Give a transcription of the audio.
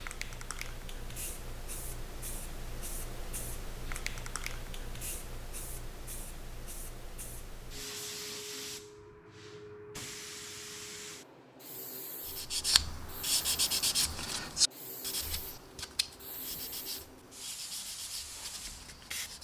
(no speech)